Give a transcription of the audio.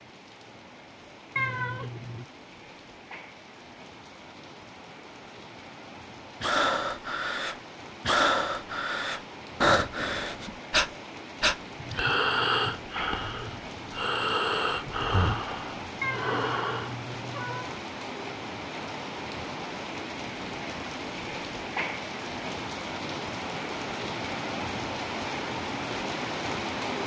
(no speech)